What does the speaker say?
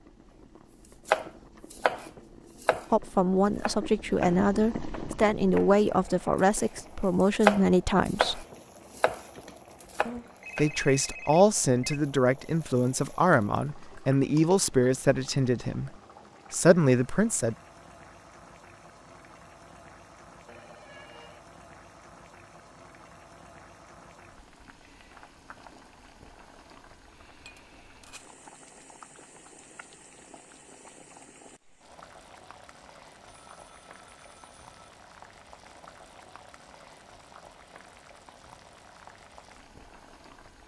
hop from one subject to another, stand in the way of the forensics promotion many times. They traced all sin to the direct influence of Ahriman and the evil spirits that attended him. Suddenly the prince said,